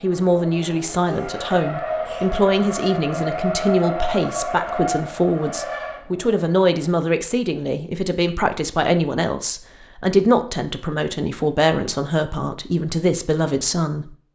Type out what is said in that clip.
He was more than usually silent at home, employing his evenings in a continual pace backwards and forwards, which would have annoyed his mother exceedingly if it had been practised by anyone else, and did not tend to promote any forbearance on her part, even to this beloved son.